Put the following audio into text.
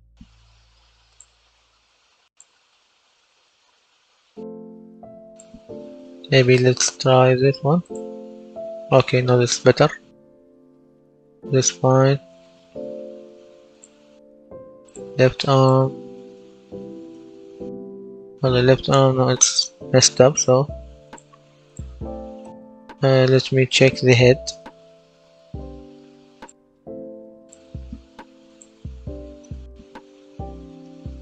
Maybe let's try this one. Okay, no, this is better. This is fine. Left arm. On the left arm, no, it's messed up, so let me check the head.